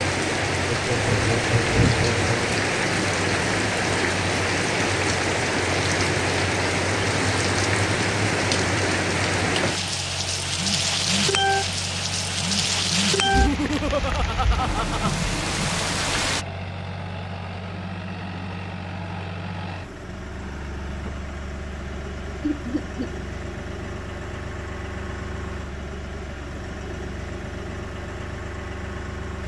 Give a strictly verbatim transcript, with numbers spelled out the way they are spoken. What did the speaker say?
(no speech)